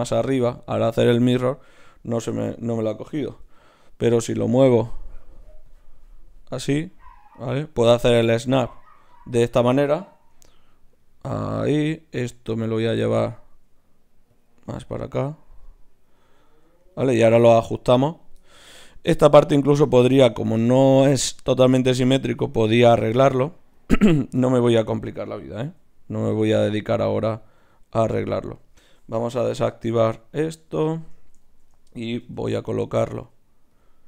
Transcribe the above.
más arriba, al hacer el mirror, no me lo ha cogido. Pero si lo muevo así, ¿vale? Puedo hacer el snap de esta manera. Ahí, esto me lo voy a llevar más para acá, ¿vale? Y ahora lo ajustamos. Esta parte incluso podría, como no es totalmente simétrico, podría arreglarlo. No me voy a complicar la vida, ¿eh? No me voy a dedicar ahora a arreglarlo. Vamos a desactivar esto y voy a colocarlo